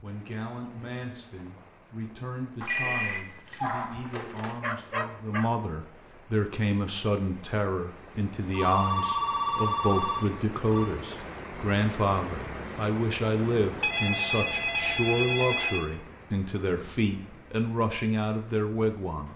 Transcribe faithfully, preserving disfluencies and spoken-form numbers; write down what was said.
when gallant Manston returned the child to the eager arms of the mother, there came a sudden terror into the eyes of both the Dakotas. "Grandfather, I wish I lived in such sure luxury," into their feet and rushing out of their wigwam.